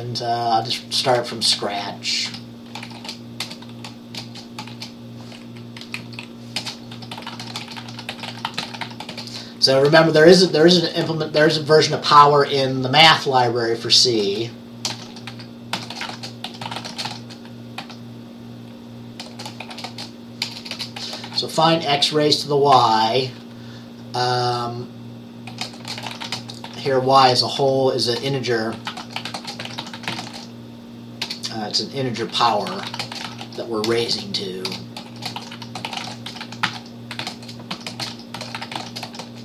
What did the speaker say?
And I'll just start from scratch. So remember, there is a version of Power in the math library for C. So find x raised to the y. Here y as a whole is an integer. It's an integer power that we're raising to.